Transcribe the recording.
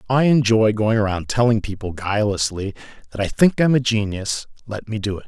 I enjoy going around telling people guilelessly that I think I'm a genius, let me do it.